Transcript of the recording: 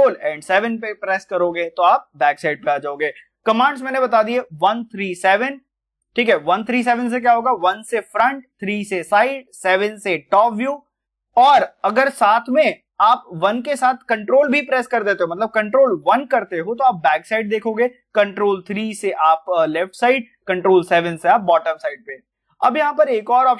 And 7 पे press करोगे तो आप बैक साइड पे आ जाओगे। कमांड्स मैंने बता दिए 137, ठीक है। 137 से क्या होगा, 1 से फ्रंट, 3 से साइड, 7 से टॉप व्यू। और अगर साथ में आप 1 के साथ कंट्रोल भी प्रेस कर देते हो, मतलब कंट्रोल 1 करते हो, तो आप बैक साइड देखोगे। कंट्रोल 3 से आप लेफ्ट साइड, कंट्रोल 7 से आप बॉटम साइड पे। अब यहाँ पर एक और